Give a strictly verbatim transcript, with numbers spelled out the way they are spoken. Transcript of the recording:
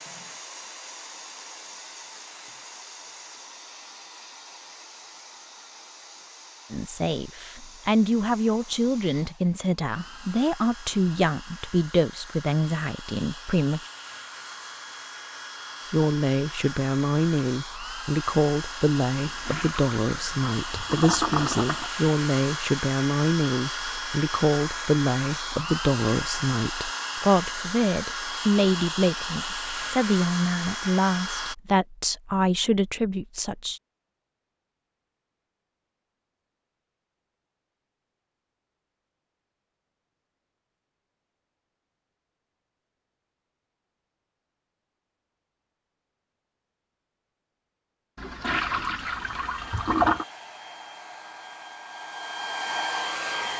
Safe. And you have your children to consider. They are too young to be dosed with anxiety and premature. Your lay should bear my name and be called the Lay of the Dolorous Night. For this reason, your lay should bear my name and be called the Lay of the Dolorous Night. God forbid, Lady Blakeney, said the young man at last, that I should attribute such